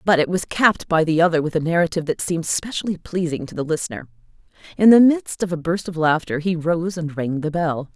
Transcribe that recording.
but it was capped by the other with a narrative that seemed specially pleasing to the listener. In the midst of a burst of laughter, he rose and rang the bell.